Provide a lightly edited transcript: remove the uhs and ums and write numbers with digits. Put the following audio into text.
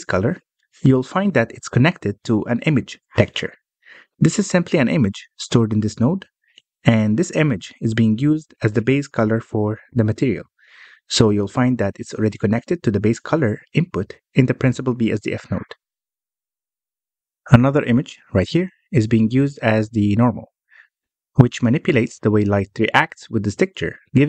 color, you'll find that it's connected to an image texture. This is simply an image stored in this node, and this image is being used as the base color for the material. So you'll find that it's already connected to the base color input in the Principled BSDF node. Another image right here is being used as the normal, which manipulates the way light reacts with this texture, giving